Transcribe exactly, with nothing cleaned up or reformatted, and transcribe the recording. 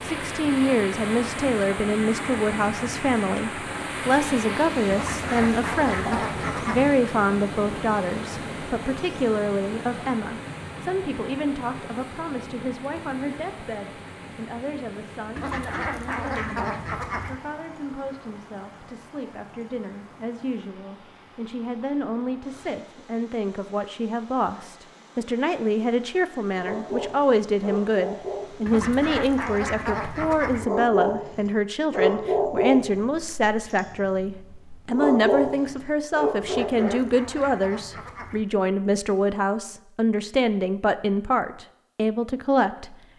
Sixteen years had Miss Taylor been in Mister Woodhouse's family, less as a governess than a friend, very fond of both daughters, but particularly of Emma. Some people even talked of a promise to his wife on her deathbed, and others of a son and the other. Her father composed himself to sleep after dinner, as usual, and she had then only to sit and think of what she had lost. Mister Knightley had a cheerful manner, which always did him good, and his many inquiries after poor Isabella and her children were answered most satisfactorily. "Emma never thinks of herself if she can do good to others," rejoined Mister Woodhouse, understanding but in part, able to collect,